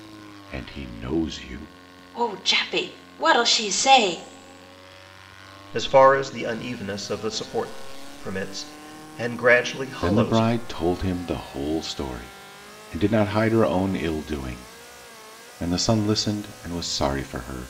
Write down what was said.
and he knows you. Oh, Chappie, what'll she say? As far as the unevenness of the support permits, and gradually hollows. Then the bride told him the whole story, and did not hide her own ill-doing. And the son listened and was sorry for her,